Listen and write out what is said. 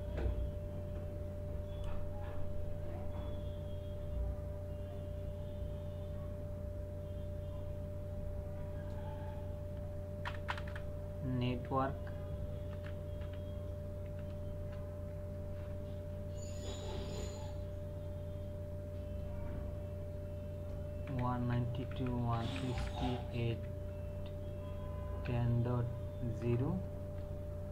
network, (192.168.10.0)